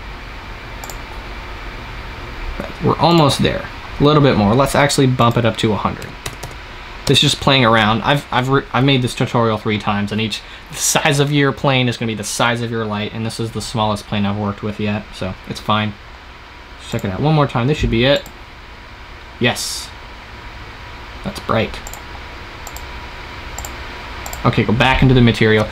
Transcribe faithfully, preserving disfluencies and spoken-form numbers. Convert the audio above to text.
Right, we're almost there. A little bit more. Let's actually bump it up to one hundred. This is just playing around. I've, I've, re I've made this tutorial three times, and each the size of your plane is going to be the size of your light, and this is the smallest plane I've worked with yet, so it's fine. Let's check it out one more time. This should be it. Yes. That's bright. Okay, go back into the material.